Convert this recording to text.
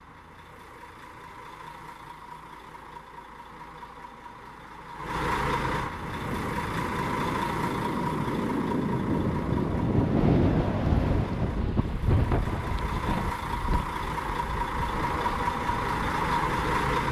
(no speech)